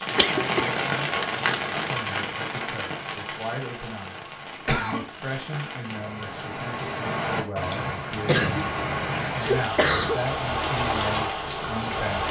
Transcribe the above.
Alice looked up and down at the coach with wide open eyes, and the expression I know that she meant to please her well appeared in them. And now she sat watching away on the bank